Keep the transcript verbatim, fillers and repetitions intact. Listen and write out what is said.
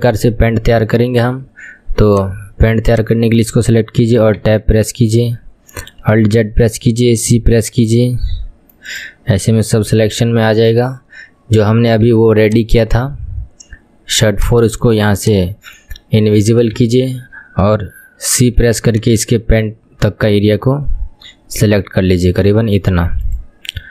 प्रकार से पेंट तैयार करेंगे हम। तो पेंट तैयार करने के लिए इसको सेलेक्ट कीजिए और टैब प्रेस कीजिए, अल्ट जेड प्रेस कीजिए, सी प्रेस कीजिए। ऐसे में सब सिलेक्शन में आ जाएगा। जो हमने अभी वो रेडी किया था शर्ट फोर, उसको यहाँ से इनविजिबल कीजिए और सी प्रेस करके इसके पेंट तक का एरिया को सेलेक्ट कर लीजिए, करीबन इतना।